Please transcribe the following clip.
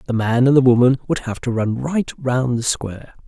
The man and the woman would have to run right round the square.